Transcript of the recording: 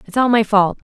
It's all my fault.